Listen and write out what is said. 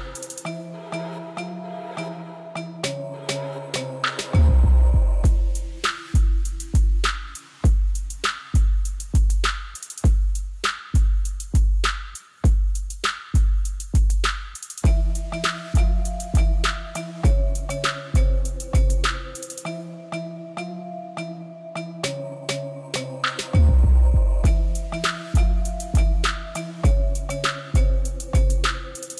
(no speech)